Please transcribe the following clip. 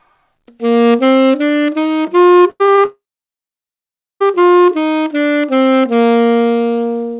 (no speech)